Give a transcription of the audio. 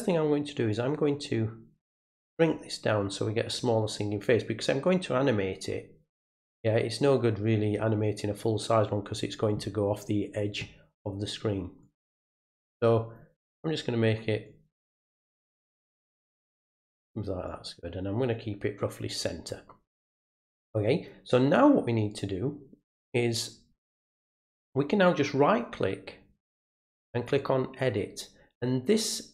thing I'm going to do is I'm going to shrink this down so we get a smaller singing face, because I'm going to animate it. Yeah, it's no good really animating a full size one because it's going to go off the edge of the screen. So I'm just going to make it something like that's good, and I'm going to keep it roughly center. Okay, so now what we need to do is we can now just right click and click on edit, and this